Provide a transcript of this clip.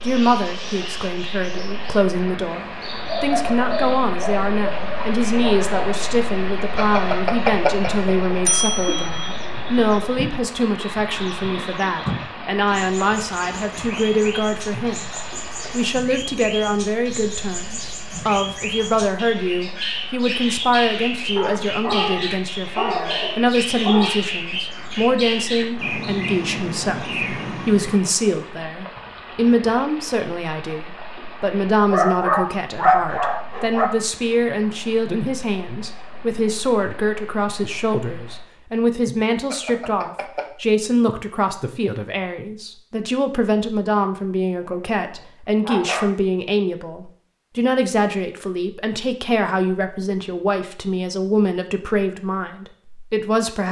"Dear mother," he exclaimed hurriedly, closing the door. Things cannot go on as they are now, and his knees that were stiffened with the plowing he bent until they were made supple again. "No, Philippe has too much affection for me for that, and I on my side have too great a regard for him. We shall live together on very good terms. If your brother heard you, he would conspire against you as your uncle did against your father. Another set of musicians, more dancing, and Guiche himself. He was concealed there. In Madame, certainly I do. But Madame is not a coquette at heart." Then with the spear and shield in his hands, with his sword girt across his shoulders, and with his mantle stripped off, Jason looked across the field of Ares. "That you will prevent Madame from being a coquette, and Guiche from being amiable. Do not exaggerate, Philippe, and take care how you represent your wife to me as a woman of depraved mind. It was perhaps